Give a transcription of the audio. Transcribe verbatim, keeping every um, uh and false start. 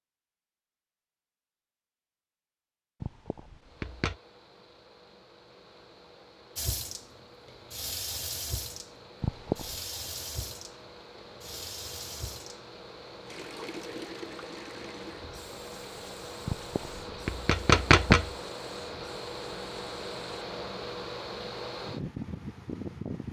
(no speech)